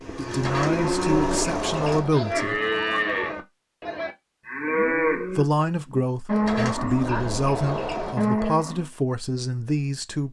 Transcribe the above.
denied to exceptional ability. The line of growth must be the resultant of the positive forces in these two